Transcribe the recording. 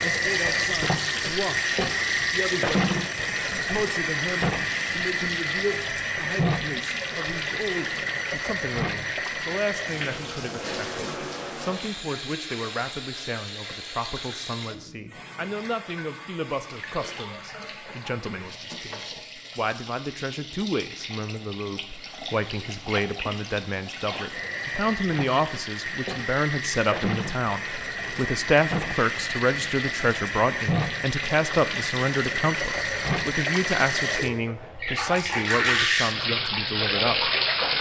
Stayed outside. What? The other guy. Most of the hammer to make him reveal the hiding place of his gold. It's something little. The last thing that he could have expected. Something towards which they were rapidly sailing over the tropical sunlit sea. I know nothing of filibuster customs. The gentleman was disdainful. Why divide the treasure 2 ways? Murmured Leloup, wiping his blade upon the dead man's doublet. They found him in the offices which the Baron had set up in the town, with a staff of clerks to register the treasure brought in, and to cast up the surrendered account books, with a view to ascertaining precisely what were the sums yet to be delivered up.